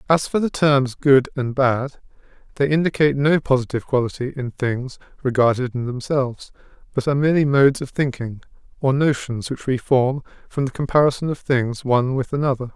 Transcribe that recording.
As for the terms good and bad, they indicate no positive quality in things regarded in themselves, but are merely modes of thinking, or notions which we form from the comparison of things one with another.